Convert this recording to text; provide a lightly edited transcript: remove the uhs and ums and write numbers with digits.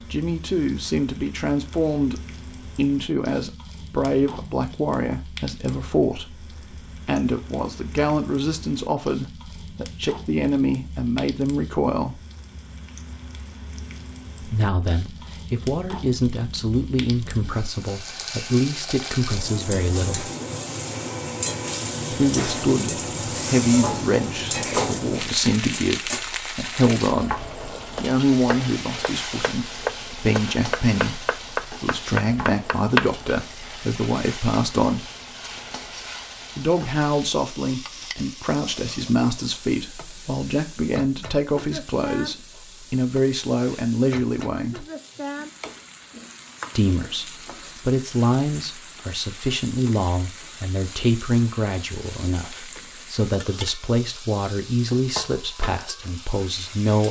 Jimmy too seemed to be transformed into as brave a black warrior as ever fought, and it was the gallant resistance offered that checked the enemy and made them recoil. Now then, if water isn't absolutely incompressible, at least it compresses very little. We withstood the heavy wrench that the water seemed to give, and held on. The only one who lost his footing being Jack Penny, who was dragged back by the doctor as the wave passed on. The dog howled softly and crouched at his master's feet, while Jack began to take off his clothes in a very slow and leisurely way. Steamers, but its lines are sufficiently long and their tapering gradual enough so that the displaced water easily slips past and poses no